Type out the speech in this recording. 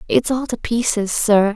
It's all to pieces, sir.